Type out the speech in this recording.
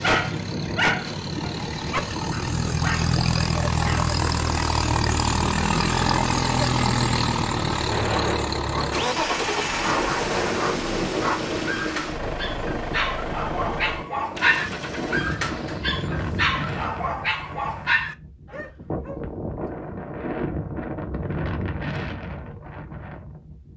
(no speech)